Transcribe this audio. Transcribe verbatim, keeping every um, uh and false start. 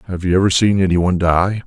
Have you ever seen anyone die?